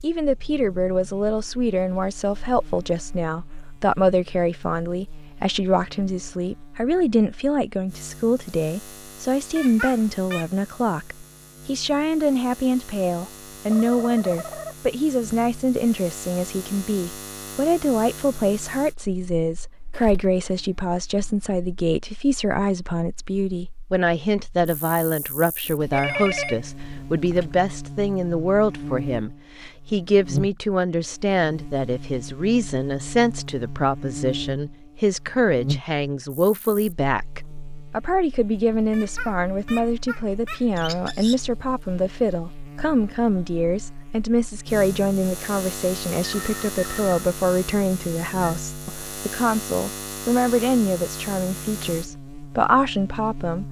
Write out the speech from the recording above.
Even the Peter bird was a little sweeter and more self-helpful just now, thought Mother Carey fondly, as she rocked him to sleep. I really didn't feel like going to school today, so I stayed in bed until 11 o'clock. He's shy and unhappy and pale, and no wonder, but he's as nice and interesting as he can be. What a delightful place Heartsease is, cried Grace as she paused just inside the gate to feast her eyes upon its beauty. When I hint that a violent rupture with our hostess would be the best thing in the world for him, he gives me to understand that if his reason assents to the proposition, his courage hangs woefully back. A party could be given in this barn with Mother to play the piano and Mr. Popham the fiddle. Come, come, dears, and Mrs. Carey joined in the conversation as she picked up a pillow before returning to the house. The consul remembered any of its charming features, but Osh and Popham